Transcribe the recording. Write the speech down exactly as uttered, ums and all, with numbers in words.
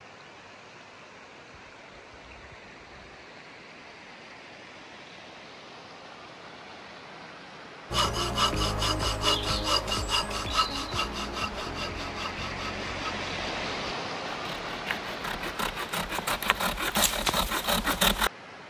(no speech)